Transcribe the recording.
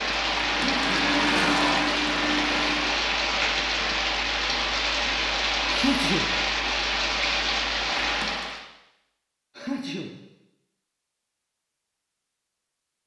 (no speech)